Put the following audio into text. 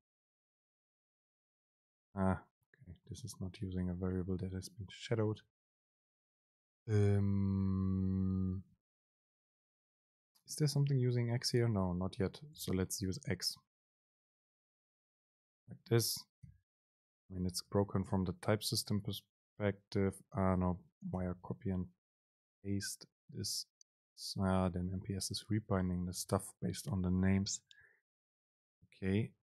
Okay, this is not using a variable that has been shadowed. Is there something using x here? No, not yet. So let's use x. Like this. I mean, it's broken from the type system perspective. No, wire copy and paste this. Then MPS is rebinding the stuff based on the names. Okay,